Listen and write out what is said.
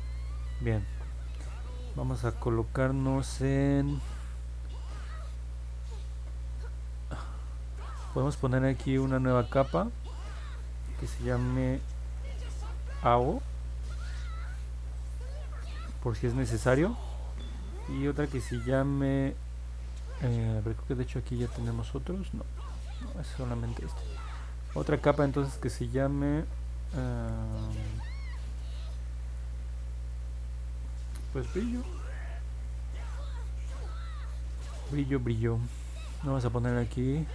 Bien, vamos a colocarnos en... Podemos poner aquí una nueva capa que se llame AO, por si es necesario, y otra que se llame creo que de hecho aquí ya tenemos otros, no es solamente este. Otra capa entonces que se llame pues brillo. Vamos a poner aquí